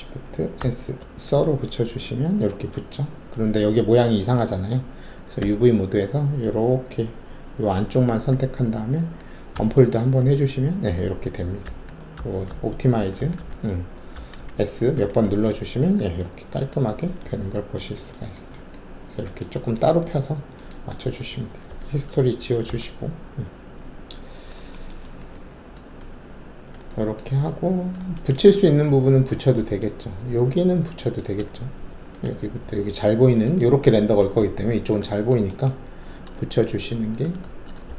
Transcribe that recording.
Shift S 서로 붙여주시면 이렇게 붙죠. 그런데 여기 모양이 이상하잖아요. 그래서 UV 모드에서 이렇게 이 안쪽만 선택한 다음에 언폴드 한번 해주시면 네, 이렇게 됩니다. 옵티마이즈 S 몇 번 눌러주시면 네, 이렇게 깔끔하게 되는 걸 보실 수가 있어요. 그래서 이렇게 조금 따로 펴서 맞춰주시면 돼요. 히스토리 지워주시고 이렇게 하고 붙일 수 있는 부분은 붙여도 되겠죠. 여기는 붙여도 되겠죠. 여기부터 여기 잘 보이는 이렇게 렌더가 올 거기 때문에 이쪽은 잘 보이니까 붙여주시는 게